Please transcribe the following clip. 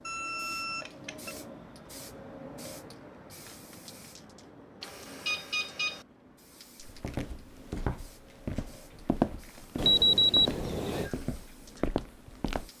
(no speech)